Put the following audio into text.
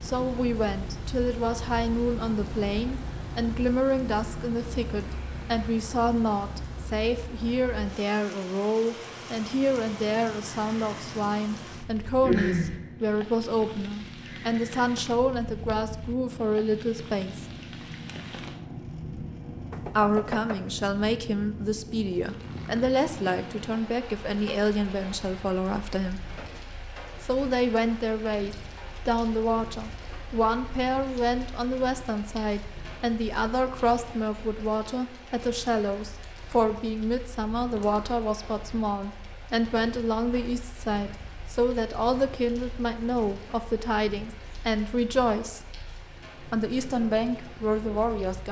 So we went, till it was high noon on the plain, and glimmering dusk in the thicket, and we saw nought, save here and there a roe, and here and there a sound of swine, and conies where it was opener, and the sun shone and the grass grew for a little space. Our coming shall make him the speedier, and the less like to turn back if any alien band shall follow after him. So they went their ways, down the water. One pair went on the western side, and the other crossed Mirkwood Water at the shallows, for being midsummer the water was but small, and went along the east side, so that all the kindred might know of the tidings, and rejoice. On the eastern bank were the warriors